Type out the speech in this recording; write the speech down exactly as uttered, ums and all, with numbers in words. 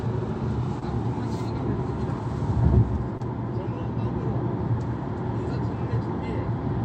(no speech)